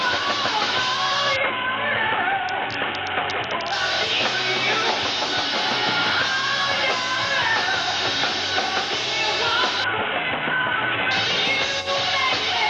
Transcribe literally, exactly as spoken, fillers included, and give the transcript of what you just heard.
(no speech)